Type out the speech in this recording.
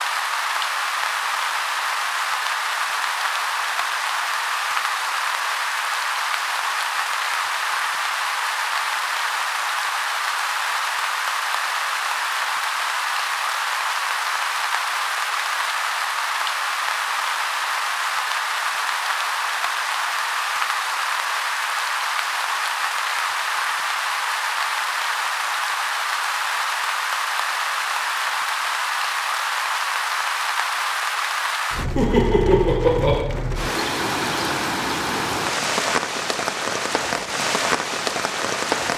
(no speech)